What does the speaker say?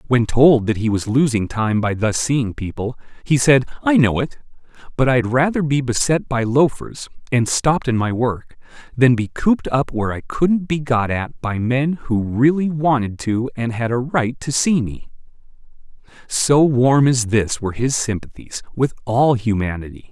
When told that he was losing time by thus seeing people, he said, "I know it, but I'd rather be beset by loafers and stopped in my work than be cooped up where I couldn't be got at by men who really wanted to and had a right to see me." So warm as this were his sympathies with all humanity.